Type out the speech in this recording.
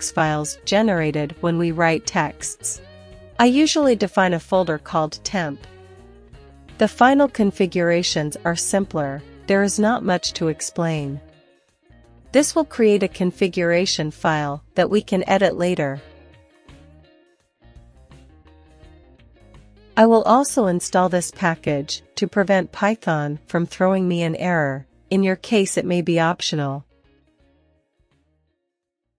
text files generated when we write texts. I usually define a folder called temp. The final configurations are simpler, there is not much to explain. This will create a configuration file that we can edit later. I will also install this package to prevent Python from throwing me an error. In your case, it may be optional.